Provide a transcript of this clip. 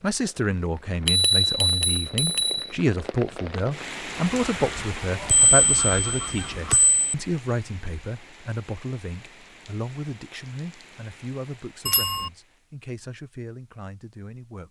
My sister-in-law came in later on in the evening, she is a thoughtful girl, and brought a box with her about the size of a tea chest, plenty of writing paper and a bottle of ink, along with a dictionary and a few other books of reference, in case I should feel inclined to do any work